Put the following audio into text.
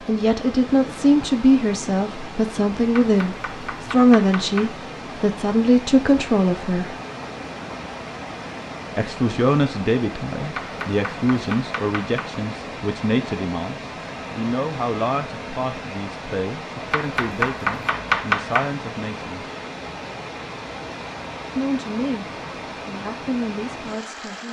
and yet it did not seem to be herself, but something within, stronger than she, that suddenly took control of her. Exclusiones debitare, the exclusions or rejections which nature demands. We know how large a part these play, according to Bacon, in the science of nature. Known to me, we have been in these parts